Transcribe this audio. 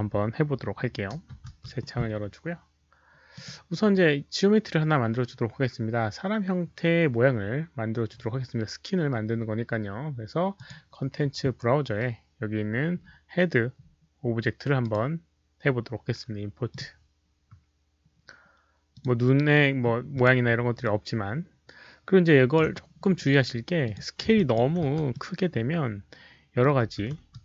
한번 해보도록 할게요. 새 창을 열어주고요. 우선 이제 지오메트리를 하나 만들어 주도록 하겠습니다. 사람 형태의 모양을 만들어 주도록 하겠습니다. 스킨을 만드는 거니까요. 그래서 컨텐츠 브라우저에 여기 있는 헤드 오브젝트를 한번 해보도록 하겠습니다. 임포트. 뭐 눈의 모양이나 이런 것들이 없지만, 그리고 이제 이걸 조금 주의하실 게 스케일이 너무 크게 되면 여러 가지